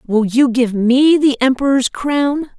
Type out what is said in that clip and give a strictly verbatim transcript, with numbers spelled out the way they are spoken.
Will you give me the emperor's crown?